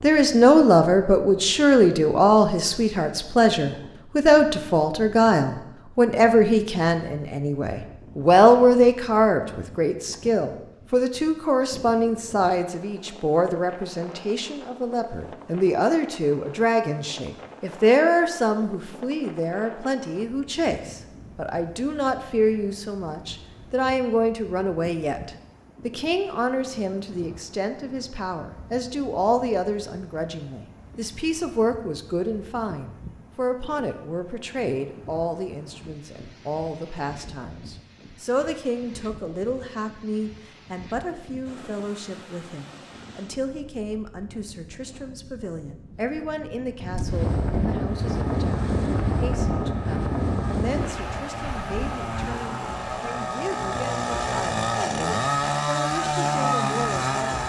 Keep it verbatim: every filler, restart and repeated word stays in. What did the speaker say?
There is no lover but would surely do all his sweetheart's pleasure, without default or guile, whenever he can in any way. Well were they carved with great skill, for the two corresponding sides of each bore the representation of a leopard, and the other two a dragon's shape. If there are some who flee, there are plenty who chase. But I do not fear you so much that I am going to run away yet. The king honors him to the extent of his power, as do all the others ungrudgingly. This piece of work was good and fine, for upon it were portrayed all the instruments and all the pastimes. So the king took a little hackney and but a few fellowship with him, until he came unto Sir Tristram's pavilion. Everyone in the castle and in the houses of the town hastened to come, and then Sir Tristram bade him turn and give again the child, for which he